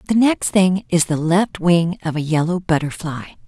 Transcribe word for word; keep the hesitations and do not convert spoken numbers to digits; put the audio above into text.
The next thing is the left wing of a yellow butterfly.